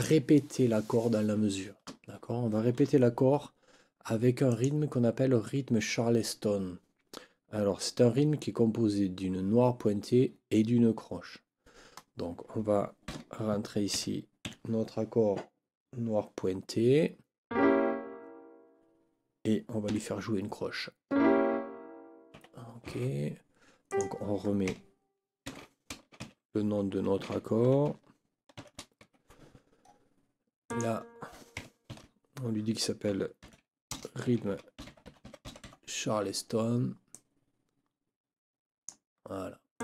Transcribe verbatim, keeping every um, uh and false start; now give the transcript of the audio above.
répéter l'accord dans la mesure. D'accord? On va répéter l'accord avec un rythme qu'on appelle le rythme Charleston. Alors, c'est un rythme qui est composé d'une noire pointée et d'une croche. Donc, on va rentrer ici notre accord noir pointé. Et on va lui faire jouer une croche. Ok. Donc, on remet le nom de notre accord. Là, on lui dit qu'il s'appelle rythme Charleston. Voilà.